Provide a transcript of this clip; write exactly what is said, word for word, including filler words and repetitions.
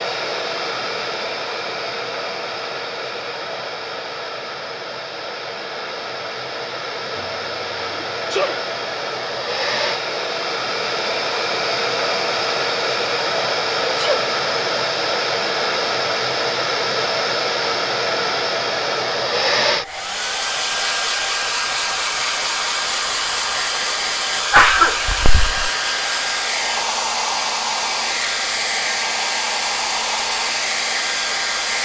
(no speech)